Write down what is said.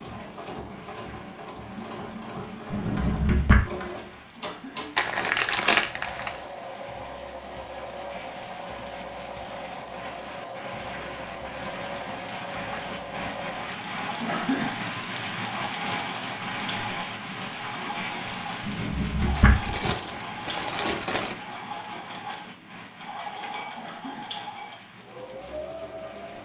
(no speech)